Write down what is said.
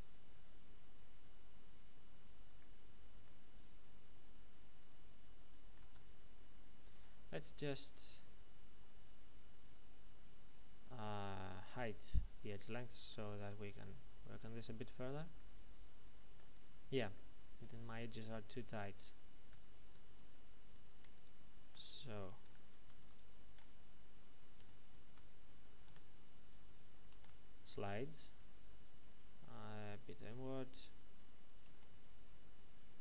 Let's just hide the edge length so that we can work on this a bit further. Yeah, then my edges are too tight. So slides a bit inward,